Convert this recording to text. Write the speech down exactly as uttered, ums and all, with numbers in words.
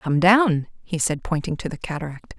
"Come down," he said, pointing to the cataract.